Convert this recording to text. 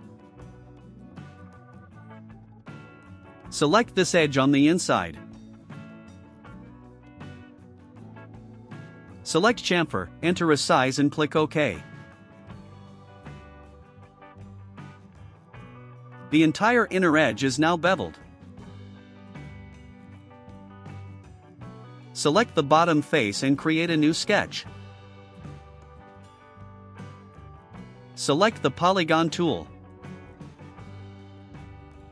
Select this edge on the inside. Select chamfer, enter a size and click OK. The entire inner edge is now beveled. Select the bottom face and create a new sketch. Select the polygon tool.